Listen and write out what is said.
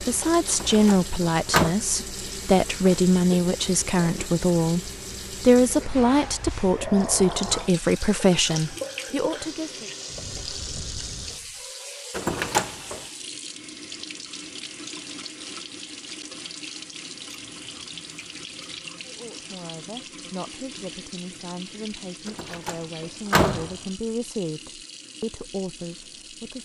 Besides general politeness, that ready money which is current with all, there is a polite deportment suited to every profession. You ought to give moreover, not to exhibit any signs of impatience while they are waiting until they can be received. To authors with a